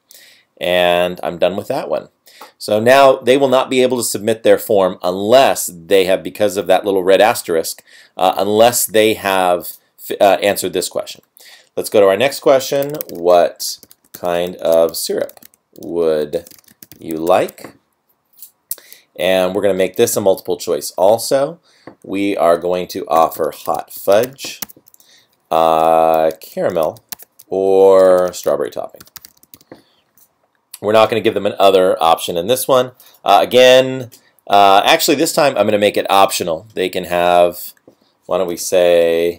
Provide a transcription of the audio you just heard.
And I'm done with that one. So now they will not be able to submit their form unless they have, because of that little red asterisk, unless they have answered this question. Let's go to our next question. What kind of syrup would you like? And we're going to make this a multiple choice also. We are going to offer hot fudge, caramel, or strawberry topping. We're not going to give them another option in this one. Actually this time I'm going to make it optional. They can have, why don't we say,